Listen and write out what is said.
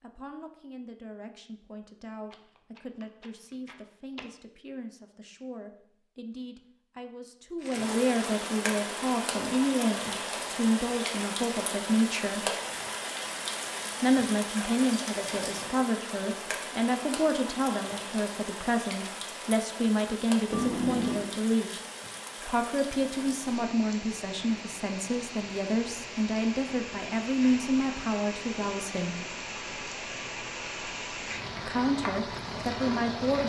Upon looking in the direction pointed out, I could not perceive the faintest appearance of the shore. Indeed, I was too well aware that we were far from any land to indulge in a hope of that nature. None of my companions had as yet discovered her, and I forbore to tell them of her for the present, lest we might again be disappointed or bereaved. Parker appeared to be somewhat more in possession of his senses than the others, and I endeavored by every means in my power to rouse him. Counter, that we might board